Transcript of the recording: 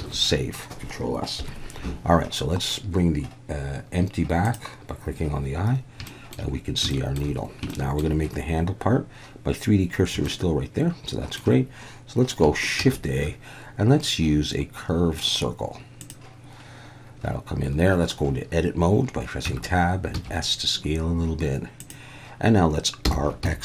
save, Control S. All right, so let's bring the empty back by clicking on the eye, and we can see our needle. Now we're going to make the handle part. My 3D cursor is still right there, so that's great. So let's go Shift A, and let's use a curved circle. That'll come in there. Let's go into edit mode by pressing Tab and S to scale a little bit. And now let's RX